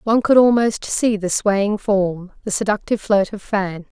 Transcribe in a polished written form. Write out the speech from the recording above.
One could almost see the swaying form, the seductive flirt of Fan.